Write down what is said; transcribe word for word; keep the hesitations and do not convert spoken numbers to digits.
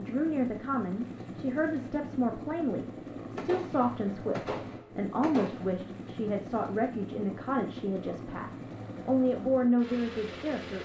drew near the common, she heard the steps more plainly, still soft and swift, and almost wished she had sought refuge in the cottage she had just passed, only it bore no very good character